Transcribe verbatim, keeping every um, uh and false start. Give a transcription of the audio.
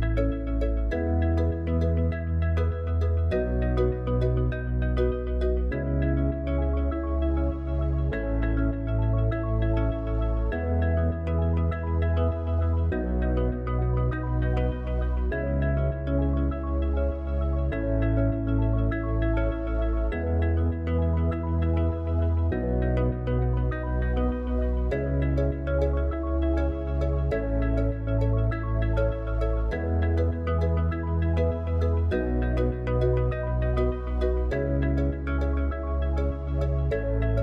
(no speech)